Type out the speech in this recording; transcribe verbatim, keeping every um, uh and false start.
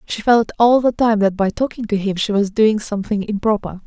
She felt all the time that by talking to him she was doing something improper.